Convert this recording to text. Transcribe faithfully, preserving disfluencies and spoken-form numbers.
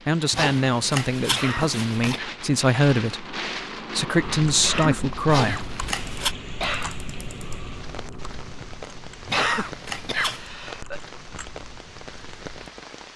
I understand now something that's been puzzling me since I heard of it. Sir Crichton's stifled cry.